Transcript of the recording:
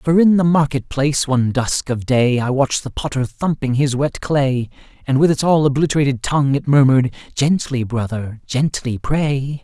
For in the market-place one dusk of day I watched the potter thumping his wet clay, and with its all-obliterated tongue it murmured, "Gently, brother, gently, pray."